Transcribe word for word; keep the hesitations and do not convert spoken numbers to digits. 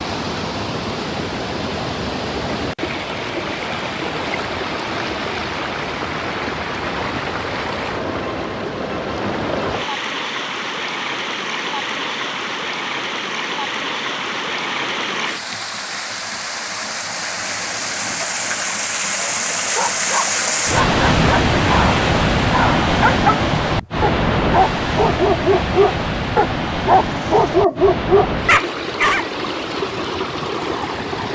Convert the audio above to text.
(no speech)